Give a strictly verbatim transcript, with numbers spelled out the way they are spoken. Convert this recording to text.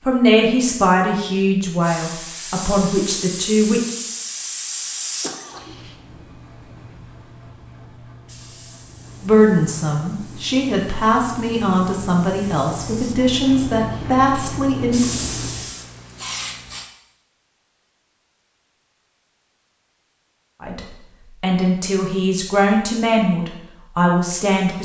From there he spied a huge whale, upon which the two witches burdensome. She had passed me on to somebody else with additions that vastly increased and until he is grown to manhood I will stand